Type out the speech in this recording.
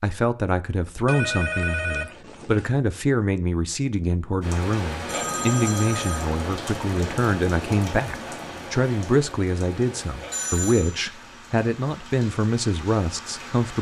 I felt that I could have thrown something in here, but a kind of fear made me recede again toward my room. Indignation, however, quickly returned, and I came back, treading briskly as I did so, for which, had it not been for Mrs. Rusk's comfortable